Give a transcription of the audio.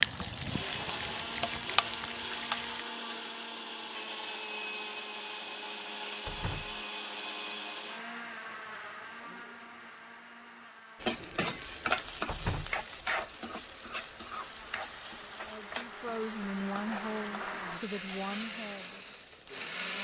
Frozen in one hole so that one head